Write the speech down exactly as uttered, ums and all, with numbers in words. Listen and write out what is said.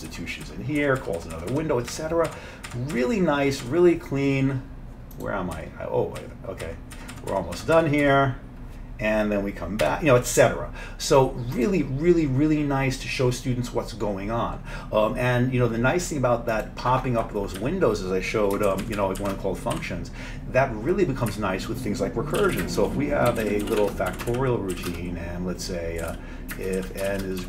institutions in here, calls another window, et cetera. Really nice, really clean. Where am I? Oh, okay. We're almost done here. And then we come back, you know, et cetera. So really, really, really nice to show students what's going on. Um, and, you know, the nice thing about that popping up those windows, as I showed, um, you know, one called functions, that really becomes nice with things like recursion. So if we have a little factorial routine, and let's say uh, if n is